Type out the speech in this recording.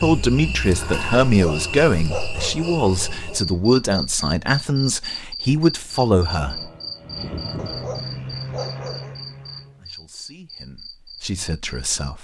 told Demetrius that Hermia was going, she was, to the wood outside Athens, he would follow her. I shall see him, she said to herself.